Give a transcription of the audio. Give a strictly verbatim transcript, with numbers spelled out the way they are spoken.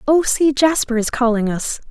O C Jasper is calling us.